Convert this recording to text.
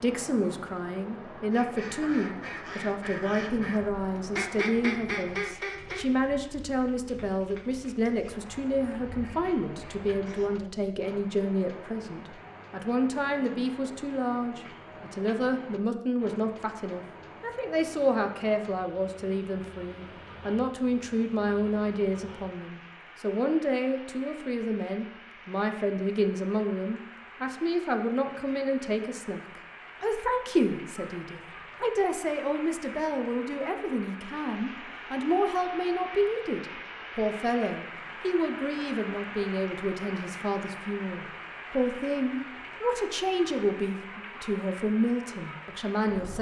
Dixon was crying, enough for two, but after wiping her eyes and steadying her face, she managed to tell Mr. Bell that Mrs. Lennox was too near her confinement to be able to undertake any journey at present. At one time the beef was too large, at another the mutton was not fat enough. I think they saw how careful I was to leave them free, and not to intrude my own ideas upon them. So one day 2 or 3 of the men, my friend Higgins among them, asked me if I would not come in and take a snack. "Oh, thank you," said Edith. "I dare say old Mr. Bell will do everything he can, and more help may not be needed. Poor fellow, he will grieve at not being able to attend his father's funeral. Poor thing, what a change it will be to her from Milton." Dr. Manuel